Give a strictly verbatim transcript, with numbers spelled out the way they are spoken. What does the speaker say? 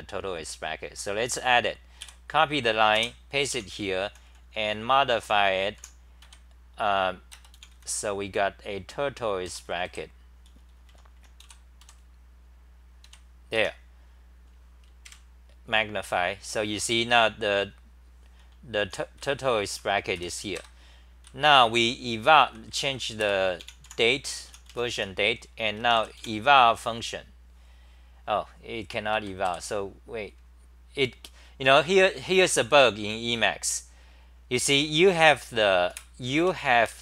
the total is bracket. So let's add it. Copy the line, paste it here, and modify it. Um, so we got a total is bracket. There. Magnify. So you see now the the total is bracket is here. Now we eval change the date, version date, and now eval function. Oh, it cannot eval. So wait, it you know here here's a bug in Emacs. You see, you have the you have